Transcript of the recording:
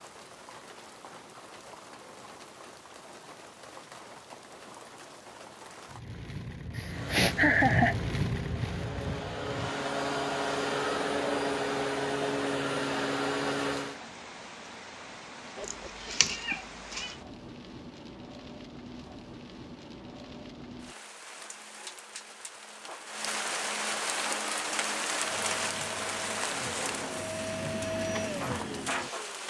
(no speech)